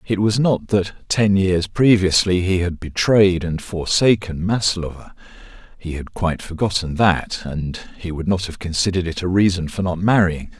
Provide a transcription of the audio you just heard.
It was not that 10 years previously he had betrayed and forsaken Maslova. He had quite forgotten that, and he would not have considered it a reason for not marrying.